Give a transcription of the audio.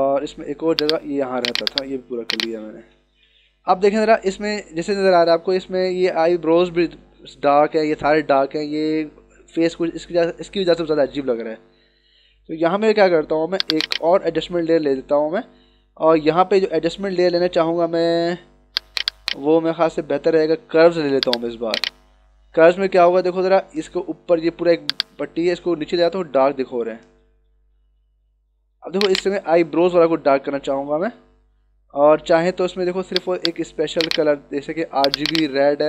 और इसमें एक और जगह ये यहाँ रहता था, ये पूरा कर लिया मैंने। अब देखें ज़रा इसमें जैसे नज़र आ रहा है आपको, इसमें ये आई ब्रोज भी डार्क है, ये सारे डार्क हैं, ये फेस कुछ इसकी वजह से ज़्यादा अजीब लग रहा है। तो यहाँ मैं क्या करता हूँ, मैं एक और एडजस्टमेंट लेयर ले देता हूँ मैं, और यहाँ पे जो एडजस्टमेंट लेयर लेना चाहूँगा मैं वो मेरे ख्याल से बेहतर रहेगा कर्व्स ले लेता हूँ मैं इस बार। कर्व्स में क्या होगा देखो ज़रा, इसके ऊपर ये पूरा एक पट्टी है, इसको नीचे ले जाता हूँ, डार्क दिखो रहे हैं। अब देखो इससे मैं आई ब्रोज वाला को डार्क करना चाहूँगा मैं, और चाहे तो इसमें देखो सिर्फ एक स्पेशल कलर जैसे कि RGB रेड है